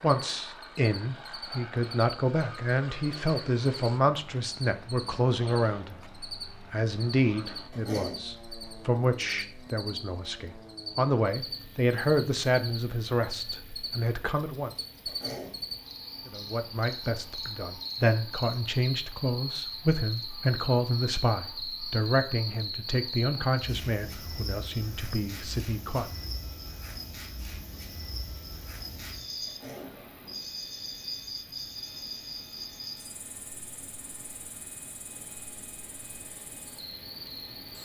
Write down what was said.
Once in, he could not go back, and he felt as if a monstrous net were closing around him, as indeed it was, from which there was no escape. On the way, they had heard the sad news of his arrest, and had come at once to know what might best be done. Then Carton changed clothes with him and called in the spy, directing him to take the unconscious man, who now seemed to be Sidney Carton.